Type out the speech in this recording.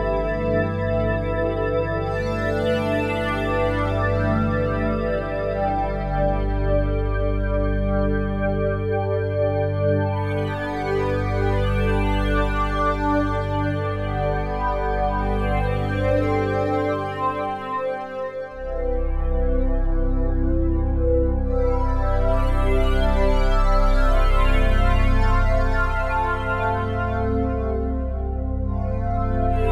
(no speech)